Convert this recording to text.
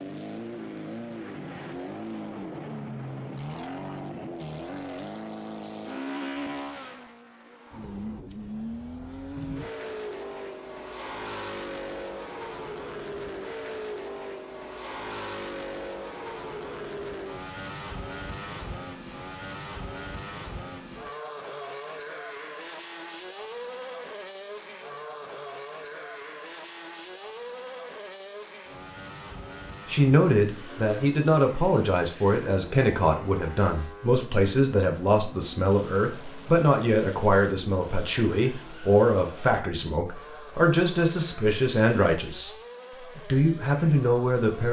She noted that he did not apologize for it as Kennicott would have done. Most places that have lost the smell of earth, but not yet acquired the smell of patchouli or of factory smoke, are just as suspicious and righteous. Do you happen to know where the